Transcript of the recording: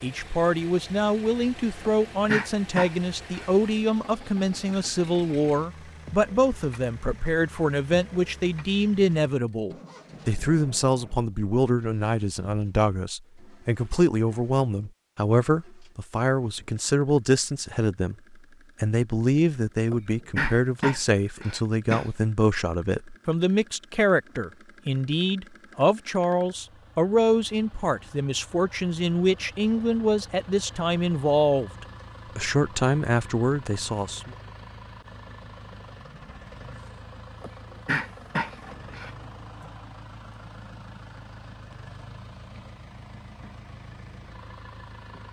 Each party was now willing to throw on its antagonist the odium of commencing a civil war, but both of them prepared for an event which they deemed inevitable. They threw themselves upon the bewildered Oneidas and Onondagas, and completely overwhelmed them. However, the fire was a considerable distance ahead of them, and they believed that they would be comparatively safe until they got within bowshot of it. From the mixed character, indeed, of Charles, arose in part the misfortunes in which England was at this time involved. A short time afterward, they saw